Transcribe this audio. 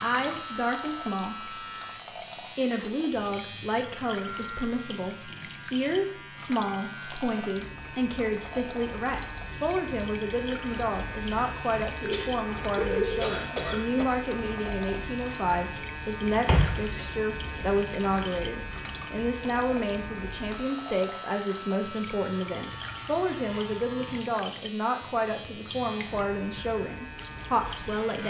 Eyes dark and small. In a blue dog, light color is permissible. Ears small, pointed, and carried stiffly erect. Fullerton was a good-looking dog, if not quite up to the form required in the showing. The Newmarket meeting in 1805 was the next fixture that was inaugurated, and this now remains with the Champion Stakes as its most important event. Fullerton was a good-looking dog, if not quite up to the form required in the show ring. Hocks well let down.